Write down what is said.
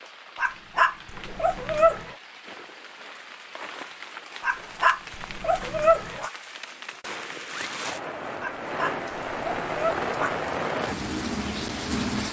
(no speech)